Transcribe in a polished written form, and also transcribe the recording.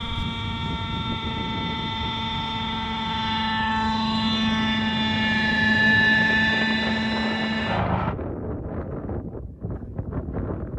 (no speech)